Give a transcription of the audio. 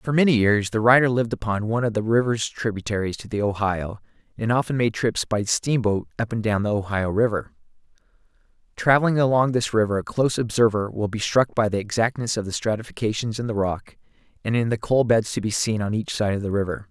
For many years, the writer lived upon one of the river's tributaries to the Ohio and often made trips by steamboat up and down the Ohio River. Traveling along this river, a close observer will be struck by the exactness of the stratifications in the rock and in the coal beds to be seen on each side of the river.